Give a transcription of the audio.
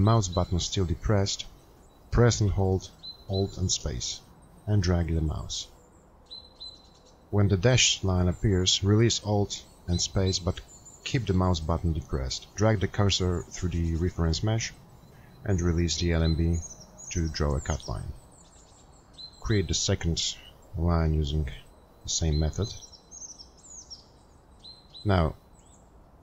Mouse button still depressed, press and hold Alt and space, and drag the mouse. When the dashed line appears, release Alt and space, but keep the mouse button depressed. Drag the cursor through the reference mesh and release the LMB to draw a cut line. Create the second line using the same method. Now,